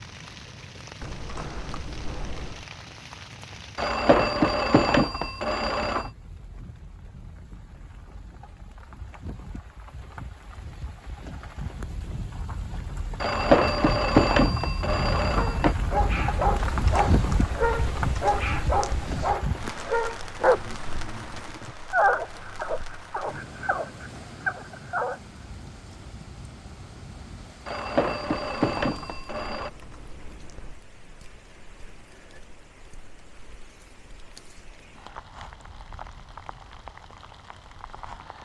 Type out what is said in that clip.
(no speech)